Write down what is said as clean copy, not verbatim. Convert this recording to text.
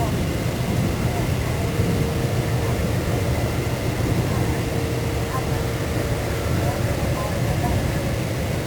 (no speech)